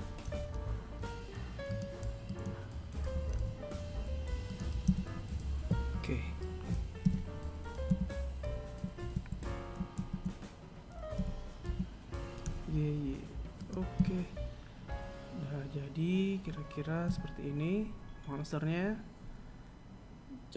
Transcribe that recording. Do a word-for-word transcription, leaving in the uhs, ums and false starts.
Oke. Ye, ye. Oke. Udah jadi kira-kira seperti ini monsternya.